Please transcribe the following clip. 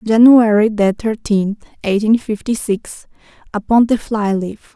January 13, 1856, upon the flyleaf.